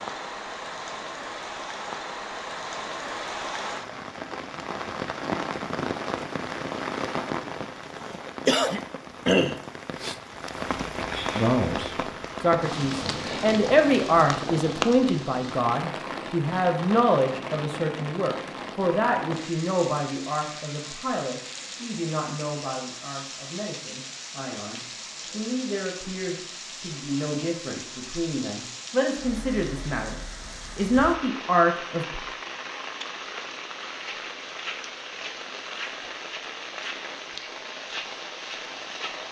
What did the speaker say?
Socrates. And every art is appointed by God to have knowledge of a certain work. For that which we know by the art of the pilot, we do not know by the art of medicine. Ion. To me there appears to be no difference between them. Let us consider this matter. Is not the art of